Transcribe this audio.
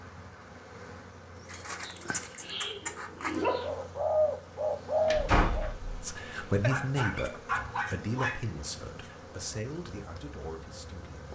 When his neighbor, Adela Pinsford, assailed the outer door of his studio,